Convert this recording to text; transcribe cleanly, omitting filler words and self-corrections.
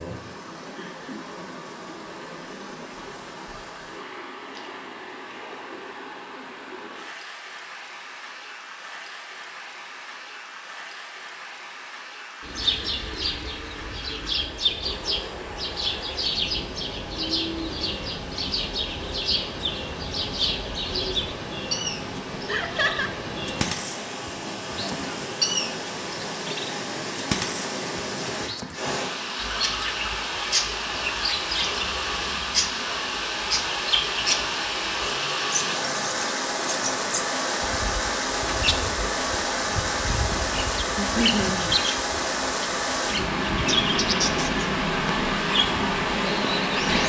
(no speech)